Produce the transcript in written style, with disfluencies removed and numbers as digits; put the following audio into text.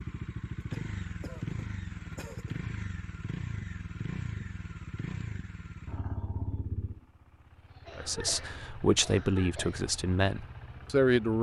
which they believe to exist in men.